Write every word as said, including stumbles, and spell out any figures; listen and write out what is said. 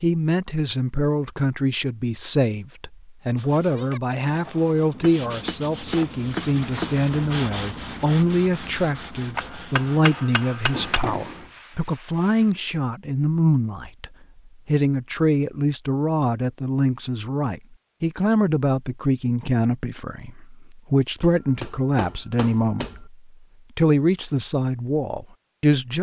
He meant his imperiled country should be saved, and whatever by half-loyalty or self-seeking seemed to stand in the way only attracted the lightning of his power. Took a flying shot in the moonlight, hitting a tree at least a rod at the lynx's right. He clambered about the creaking canopy frame, which threatened to collapse at any moment, till he reached the side wall. His